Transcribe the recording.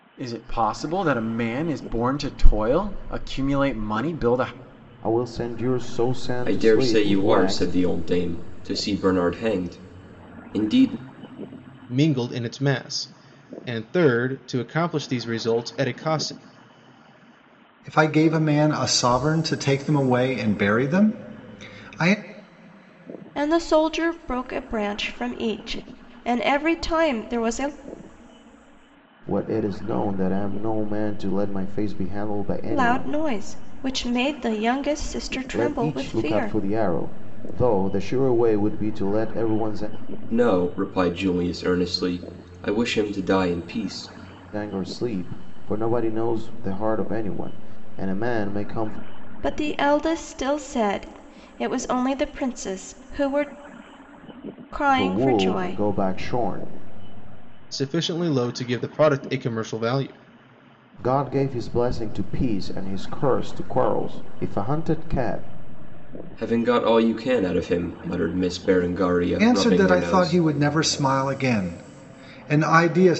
Is it possible that a man is born to toil, accumulate money, build a... I will send your soul sound to sleep. I dare say you are, said the old dame, to see Bernard hanged. Indeed. Mingled in its mass. And third, to accomplish these results at a cost. If I gave a man a sovereign to take them away and bury them, And the soldier broke a branch from each, and every time there was a... What it is known that I am no man to let my face be handled by anyone. Loud noise, which made the youngest sister tremble with fear. Let each look out for the arrow, though the surer way would be to let everyone's... No, replied Julius earnestly. I wish him to die in peace. Or sleep, for nobody knows the heart of anyone, and a man may come... But the eldest still said it was only the princes who were crying for joy. Go back shorn. Sufficiently low to give the product a commercial value. God gave his blessing to peace and his curse to quarrels. If a hunted cat... Having got all you can out of him, muttered Miss Berengaria, answered that I thought he would never smile again. An idea...